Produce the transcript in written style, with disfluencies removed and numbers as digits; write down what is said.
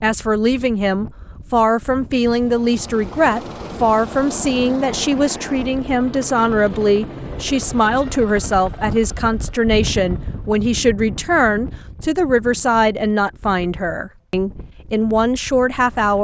As for leaving him, far from feeling the least regret, far from seeing that she was treating him dishonorably, she smiled to herself at his consternation when he should return to the riverside and not find her. In one short half hour,